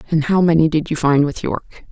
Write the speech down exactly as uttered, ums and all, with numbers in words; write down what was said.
And how many did you find with York?